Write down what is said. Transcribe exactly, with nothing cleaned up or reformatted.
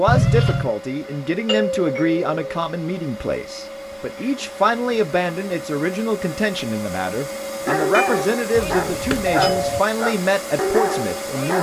was difficulty in getting them to agree on a common meeting place, but each finally abandoned its original contention in the matter, and the representatives of the two nations finally met at Portsmouth in New